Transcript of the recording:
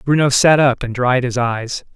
Bruno sat up and dried his eyes.